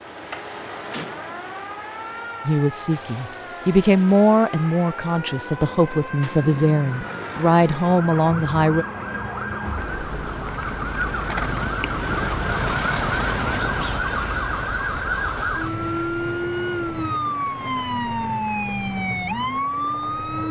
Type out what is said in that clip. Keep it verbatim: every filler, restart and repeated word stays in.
He was seeking. He became more and more conscious of the hopelessness of his errand. Ride home along the high road.